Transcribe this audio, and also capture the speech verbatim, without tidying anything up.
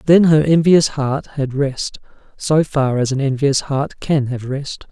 Then her envious heart had rest, so far as an envious heart can have rest.